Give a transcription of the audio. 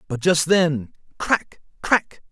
But just then, crack, crack,